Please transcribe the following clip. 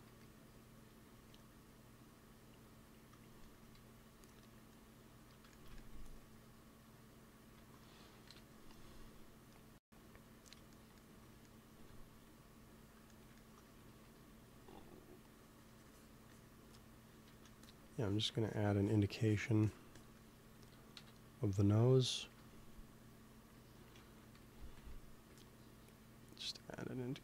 I'm just going to add an indication of the nose. Just add an